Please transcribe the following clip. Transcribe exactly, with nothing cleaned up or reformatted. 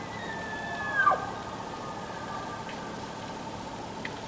(no speech)